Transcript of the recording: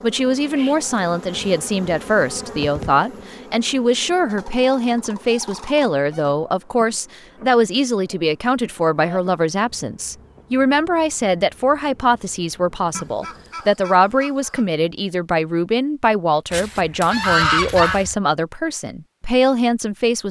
But she was even more silent than she had seemed at first, Theo thought, and she was sure her pale, handsome face was paler, though, of course, that was easily to be accounted for by her lover's absence. You remember I said that 4 hypotheses were possible, that the robbery was committed either by Reuben, by Walter, by John Hornby, or by some other person. Pale, handsome face was